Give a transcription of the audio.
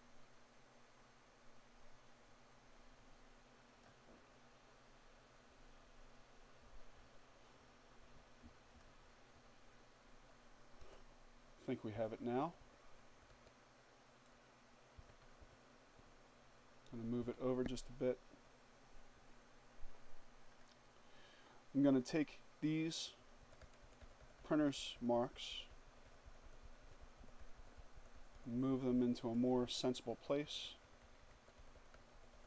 I think we have it now. I'm going to move it over just a bit. I'm going to take these printer's marks, move them into a more sensible place.